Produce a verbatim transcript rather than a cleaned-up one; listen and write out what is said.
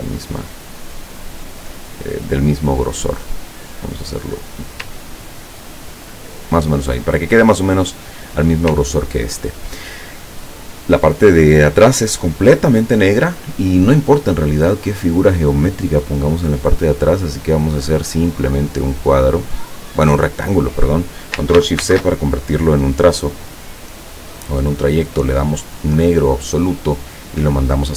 la misma, eh, del mismo grosor. Vamos a hacerlo más o menos ahí, para que quede más o menos al mismo grosor que este. La parte de atrás es completamente negra y no importa en realidad qué figura geométrica pongamos en la parte de atrás, así que vamos a hacer simplemente un cuadro, bueno, un rectángulo, perdón. Control Shift C para convertirlo en un trazo o en un trayecto, le damos negro absoluto y lo mandamos